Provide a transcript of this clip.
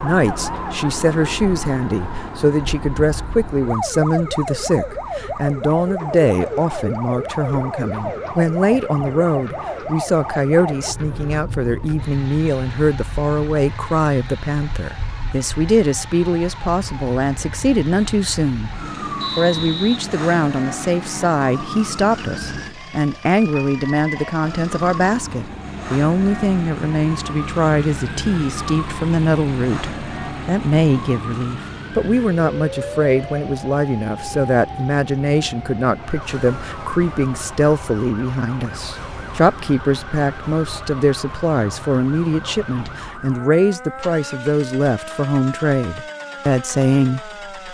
Nights, she set her shoes handy so that she could dress quickly when summoned to the sick, and dawn of day often marked her homecoming. When late on the road, we saw coyotes sneaking out for their evening meal and heard the faraway cry of the panther. This we did as speedily as possible and succeeded none too soon, for as we reached the ground on the safe side, he stopped us and angrily demanded the contents of our basket. The only thing that remains to be tried is the tea steeped from the nettle root. That may give relief. But we were not much afraid when it was light enough so that imagination could not picture them creeping stealthily behind us. Shopkeepers packed most of their supplies for immediate shipment and raised the price of those left for home trade. Bad saying,